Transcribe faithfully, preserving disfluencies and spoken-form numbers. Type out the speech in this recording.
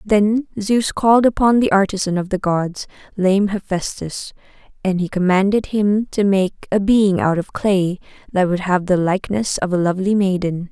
Then Zeus called upon the artisan of the gods, lame Hephaestus, and he commanded him to make a being out of clay that would have the likeness of a lovely maiden.